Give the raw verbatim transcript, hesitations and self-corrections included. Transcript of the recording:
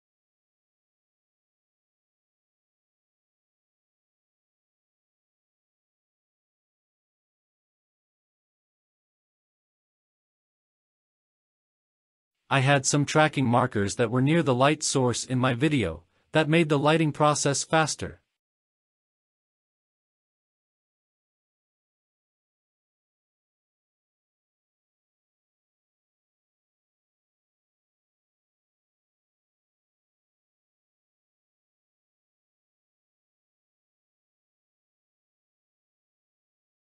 I had some tracking markers that were near the light source in my video, that made the lighting process faster.